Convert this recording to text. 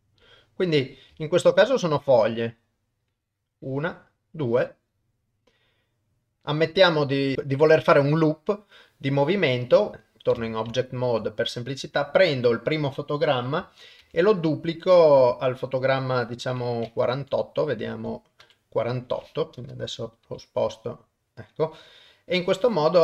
Quindi in questo caso sono foglie. 1, 2. Ammettiamo di voler fare un loop di movimento. Torno in Object Mode per semplicità, prendo il primo fotogramma e lo duplico al fotogramma, diciamo 48, vediamo 48, quindi adesso lo sposto, ecco, e in questo modo